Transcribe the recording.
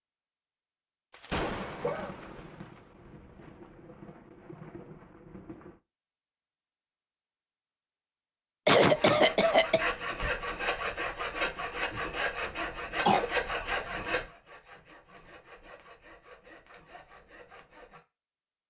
(no speech)